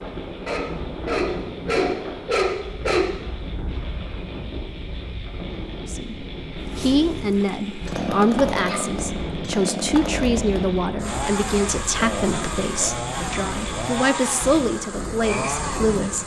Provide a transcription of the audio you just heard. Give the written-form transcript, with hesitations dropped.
He and Ned, armed with axes, chose 2 trees near the water and began to attack them at the base. Dry, he wiped it slowly till the blade was fluid.